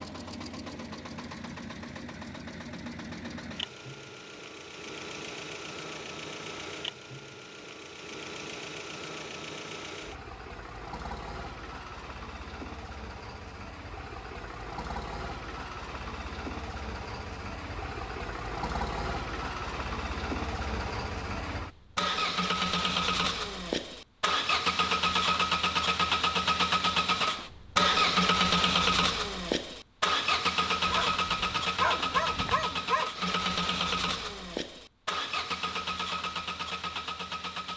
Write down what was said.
(no speech)